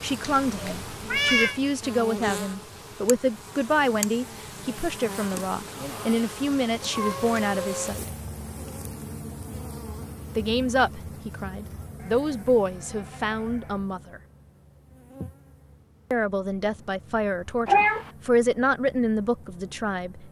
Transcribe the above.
She clung to him. She refused to go without him. But with a "Goodbye, Wendy," he pushed her from the rock, and in a few minutes she was borne out of his sight. "The game's up," he cried. "Those boys have found a mother." Terrible than death by fire or torture, for is it not written in the book of the tribe,